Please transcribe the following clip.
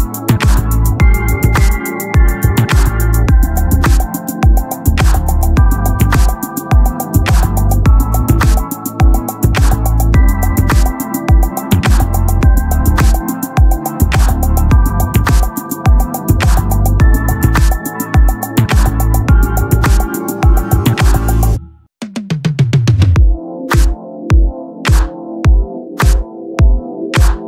(no speech)